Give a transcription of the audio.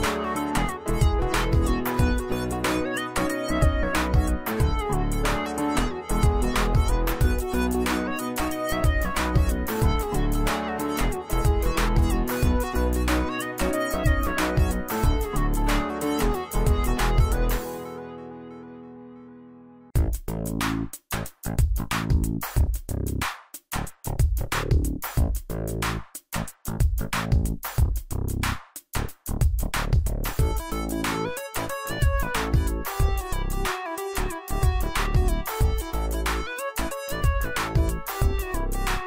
(no speech)